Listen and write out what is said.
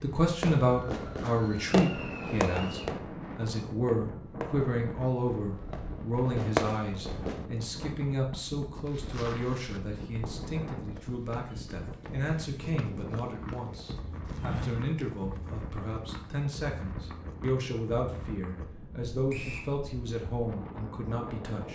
The question about our retreat, he announced, as it were, quivering all over, rolling his eyes, and skipping up so close to Alyosha that he instinctively drew back a step. An answer came, but not at once. After an interval of perhaps 10 seconds, Alyosha, without fear, as though he felt he was at home and could not be touched,